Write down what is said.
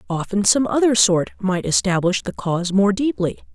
Often some other sort might establish the cause more deeply.